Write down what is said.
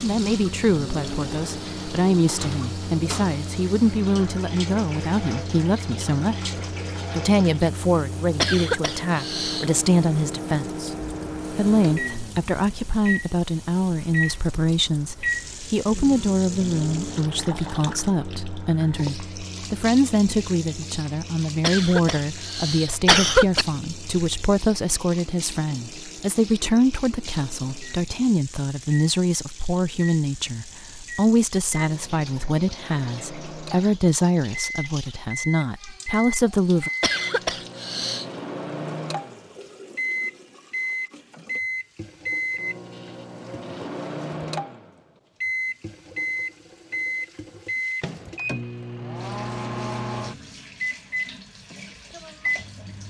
That may be true, replied Porthos, but I am used to him, and besides, he wouldn't be willing to let me go without him. He loves me so much. D'Artagnan bent forward, ready either to attack or to stand on his defense. At length, after occupying about an hour in these preparations, he opened the door of the room in which the Vicomte slept, and entered. The friends then took leave of each other on the very border of the estate of Pierrefonds, to which Porthos escorted his friend. As they returned toward the castle, D'Artagnan thought of the miseries of poor human nature, always dissatisfied with what it has, ever desirous of what it has not. Palace of the Louvre.